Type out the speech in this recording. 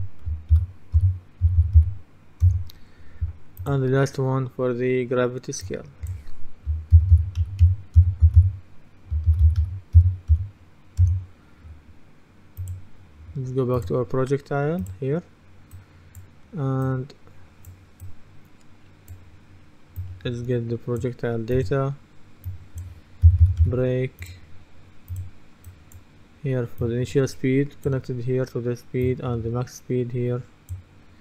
and the last one for the gravity scale. Let's go back to our projectile here, and let's get the projectile data, break here for the initial speed connected here to the speed, and the max speed here